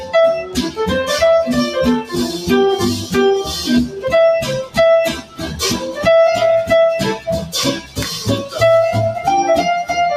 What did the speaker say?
(no speech)